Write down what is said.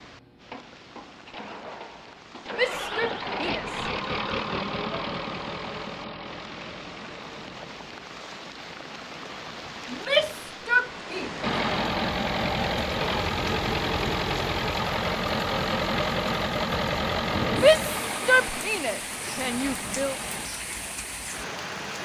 Mr. Penis. Mr. Penis. Mr. Penis, can you fill